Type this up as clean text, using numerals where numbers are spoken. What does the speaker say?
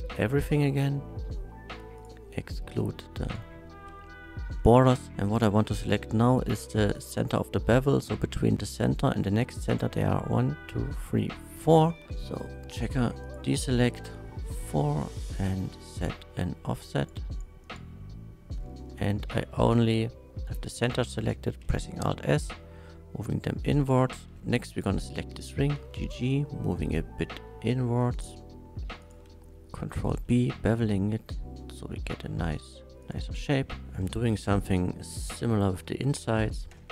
everything again. Exclude the borders, and what I want to select now is the center of the bevel. So between the center and the next center there are 1, 2, 3, 4. So checker, deselect 4 and set an offset. And I only have the center selected, pressing Alt S, moving them inwards. Next we're going to select this ring, GG, moving a bit inwards. Control B, beveling it so we get a nicer shape. I'm doing something similar with the insides.